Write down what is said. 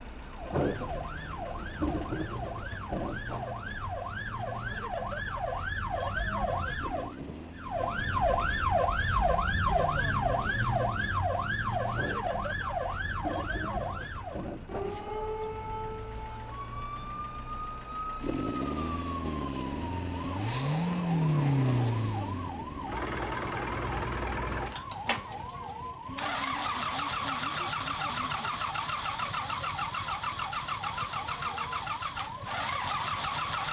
(no speech)